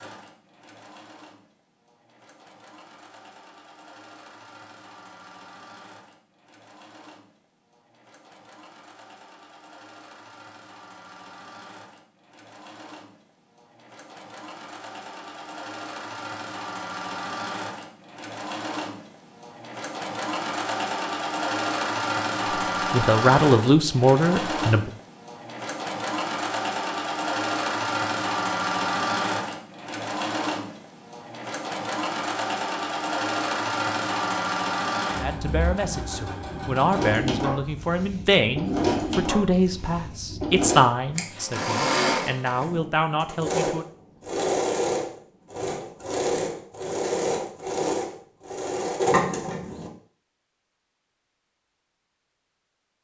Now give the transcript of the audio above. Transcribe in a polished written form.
With a rattle of loose mortar and a to bear a message to him, when our bairn has been looking for him in vain for 2 days past. "It's thine," said he, "and now wilt thou not help me to it?"